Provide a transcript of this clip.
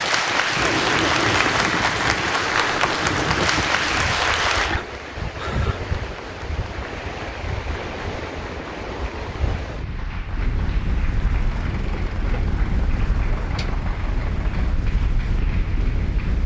(no speech)